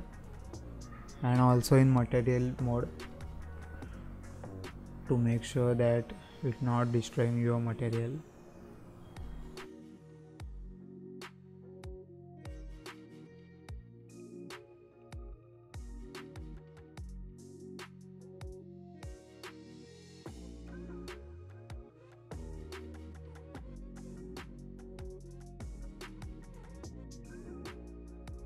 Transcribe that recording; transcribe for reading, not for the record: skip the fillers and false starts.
and also in material mode to make sure that it's not destroying your material.